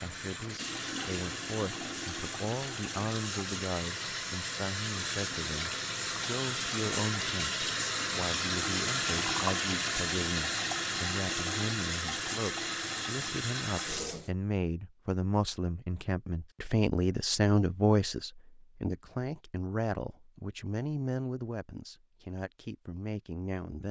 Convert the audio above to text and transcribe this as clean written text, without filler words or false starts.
After this, they went forth and took all the arms of the guard, and Sahim said to them, "Go to your own tents," while he re-entered Ajib's pavilion, and wrapping him in his cloak, lifted him up and made for the Moslem encampment. Faintly the sound of voices, and the clank and rattle which many men with weapons cannot keep from making now and then.